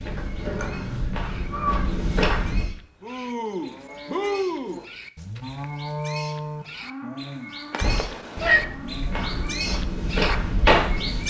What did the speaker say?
Boo! Boo!